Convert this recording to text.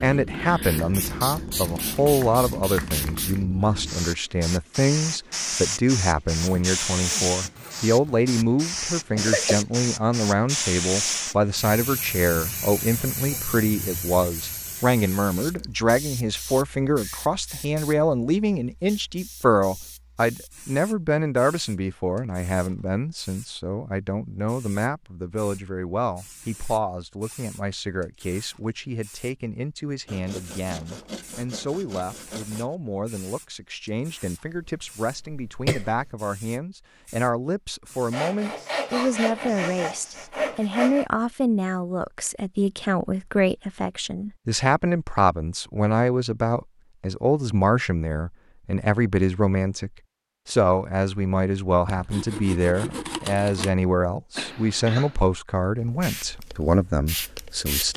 And it happened on the top of a whole lot of other things. You must understand the things that do happen when you're 24. The old lady moved her fingers gently on the round table by the side of her chair. Oh, infinitely pretty it was, Rangan murmured, dragging his forefinger across the handrail and leaving an inch-deep furrow. I'd never been in Darbison before, and I haven't been since, so I don't know the map of the village very well. He paused, looking at my cigarette case, which he had taken into his hand again. And so we left, with no more than looks exchanged and fingertips resting between the back of our hands, and our lips for a moment. It was never erased, and Henry often now looks at the account with great affection. This happened in Provence when I was about as old as Marsham there, and every bit as romantic. So, as we might as well happen to be there as anywhere else, we sent him a postcard and went to one of them, so we